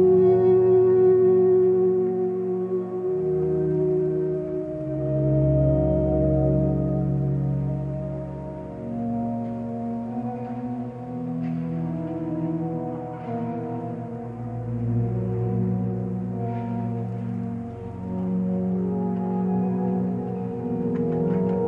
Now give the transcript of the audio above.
(no speech)